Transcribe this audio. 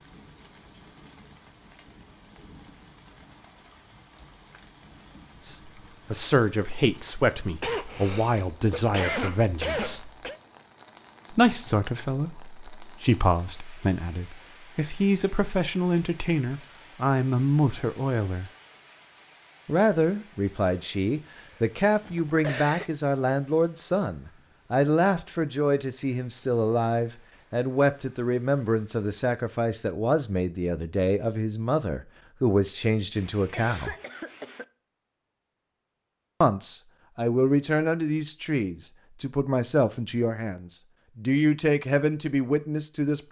A surge of hate swept me, a wild desire for vengeance. "Nice sort of fellow." She paused, then added, "If he's a professional entertainer, I'm a motor oiler." "Rather," replied she. "The calf you bring back is our landlord's son. I laughed for joy to see him still alive, and wept at the remembrance of the sacrifice that was made the other day of his mother, who was changed into a cow. Once I will return under these trees to put myself into your hands. Do you take heaven to be witness to this